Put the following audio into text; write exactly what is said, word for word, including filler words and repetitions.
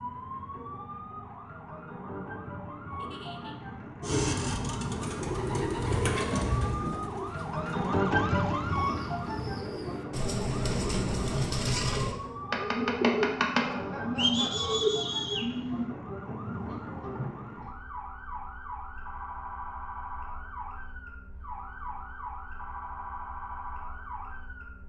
(no speech)